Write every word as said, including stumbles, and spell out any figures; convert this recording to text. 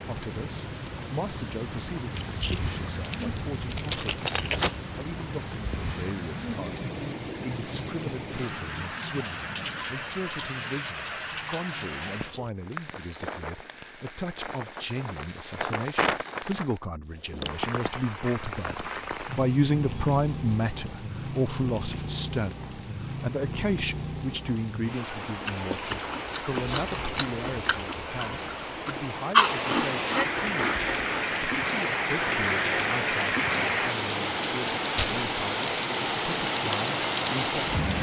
After this, Master Joe proceeded to distinguish himself by forging accurate accounts and even documenting various crimes, indiscriminate pilfering and swindling, interpreting visions, conjuring, and finally, it is declared, a touch of genuine assassination. Physical kind of regeneration was to be brought about by using the prime matter, or philosopher's stone, and the acacia, which two ingredients would give immortal. Still another peculiarity of the time would be highly educated female doctors, particularly at this period of high price of men coming in in search of fairy powders, pocket charms, and effects.